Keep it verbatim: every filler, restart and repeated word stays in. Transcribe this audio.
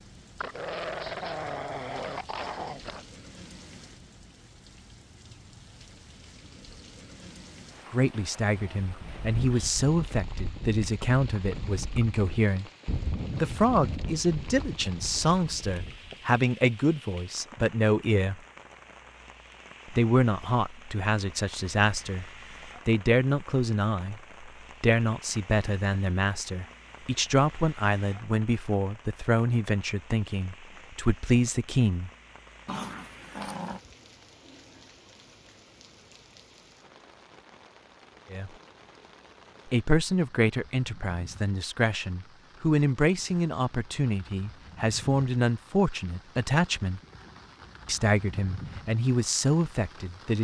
Greatly staggered him, and he was so affected that his account of it was incoherent. The frog is a diligent songster, having a good voice but no ear. They were not hot to hazard such disaster. They dared not close an eye, dare not see better than their master. Each dropped one eyelid when before the throne he ventured thinking 'twould please the king. Yeah. A person of greater enterprise than discretion, who in embracing an opportunity has formed an unfortunate attachment, staggered him, and he was so affected that